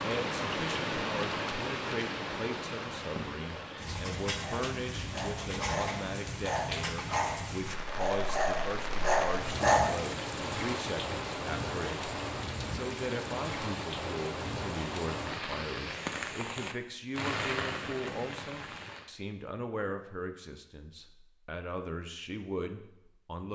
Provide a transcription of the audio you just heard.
Execution cars would create the plates of the submarine and were furnished with an automatic detonator which caused the bursting charge to explode 3 seconds after entry. So that if I, Cooper Poole, continued Dorothy quietly, it convicts you of being a fool also? Seemed unaware of her existence. At others she would, on